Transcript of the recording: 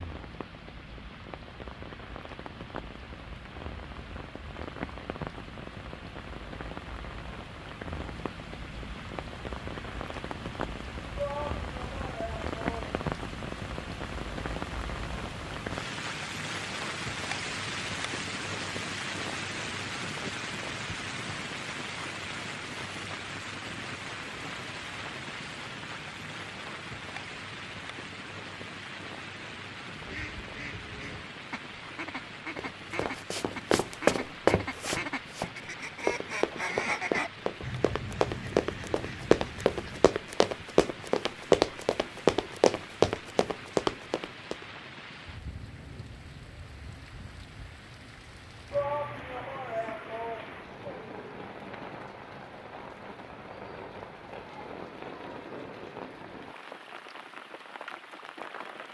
(no speech)